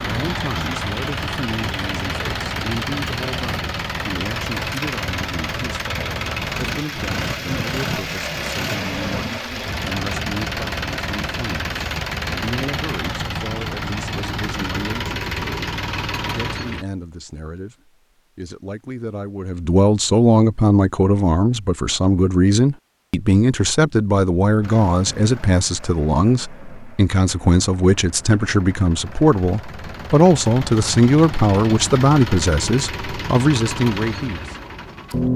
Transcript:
At all times, loaded with familiar presences, and indeed the whole body, in the action of Peter Island and peaceful, has been established for noble purpose to save our morning and rescue problems from the flames. And in a hurry to follow at least as it is in my nature to do. To get to the end of this narrative, is it likely that I would have dwelled so long upon my coat of arms, but for some good reason? It being intercepted by the wire gauze as it passes to the lungs, in consequence of which its temperature becomes supportable, but also to the singular power which the body possesses of resisting great heats.